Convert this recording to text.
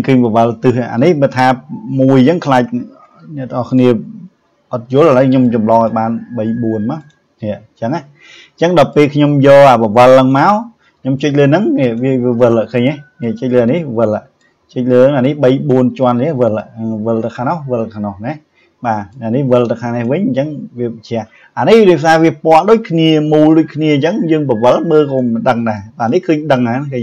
kinh vào từ anh ấy mà thà mùi giống lại ở kia ở chỗ là lấy nhung chùm lòi bạn bị buồn mất chẳng á chẳng đập việc nhung do vào lần máu nhung chơi lên nắng vừa lại khi nhé chơi lên ấy vừa lại chơi lớn là đấy bị buồn choan đấy vừa là khả năng đấy bà này vừa là khả này với chẳng việc chè anh ấy đi xa việc bỏ đôi kia mù đôi kia chẳng dương vào vỡ mưa còn đằng này anh ấy khơi đằng này